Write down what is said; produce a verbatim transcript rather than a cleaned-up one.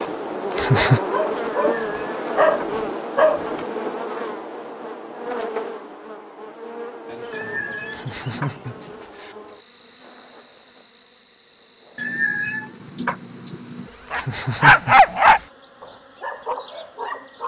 (no speech)